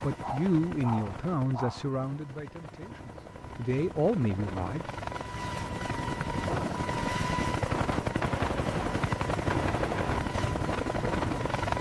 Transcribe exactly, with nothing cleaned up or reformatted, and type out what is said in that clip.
But you, in your towns, are surrounded by temptations. Today, all may be right.